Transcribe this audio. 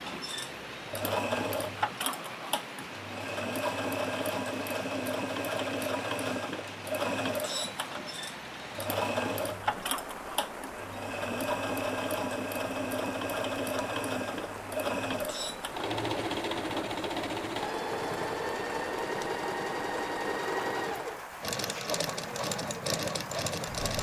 (no speech)